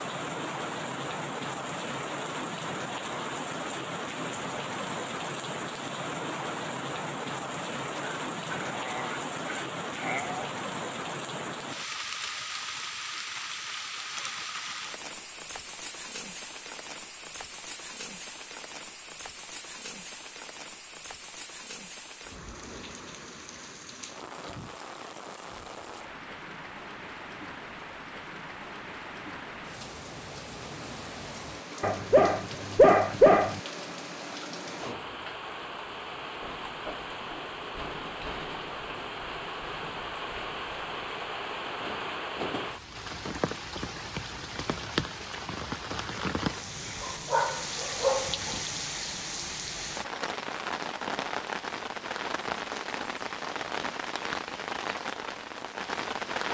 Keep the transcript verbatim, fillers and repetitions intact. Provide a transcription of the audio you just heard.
(no speech)